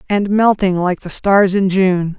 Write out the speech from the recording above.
and melting like the stars in June.